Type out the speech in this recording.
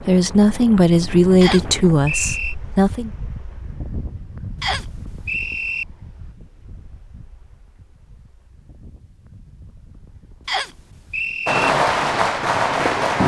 There is nothing but is related to us. Nothing.